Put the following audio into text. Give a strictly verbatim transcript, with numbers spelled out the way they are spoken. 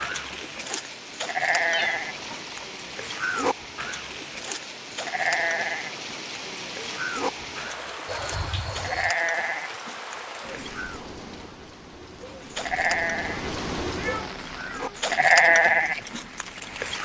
(no speech)